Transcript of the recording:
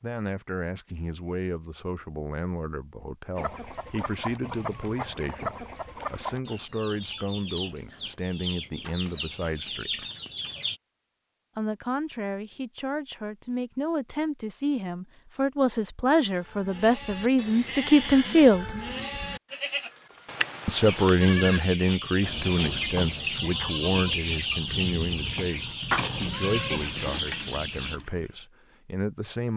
Then, after asking his way of the sociable landlord of the hotel, he proceeded to the police station, a single-storied stone building standing at the end of a side street. On the contrary, he charged her to make no attempt to see him, for it was his pleasure, for the best of reasons, to keep concealed. Separating them had increased to an extent which warranted his continuing the chase. He joyfully saw her slacken her pace, and at the same